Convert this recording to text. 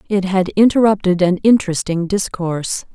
It had interrupted an interesting discourse.